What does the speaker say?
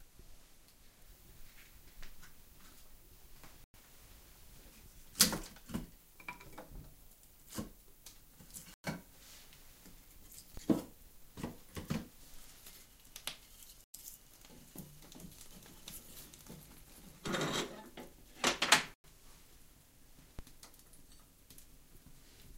(no speech)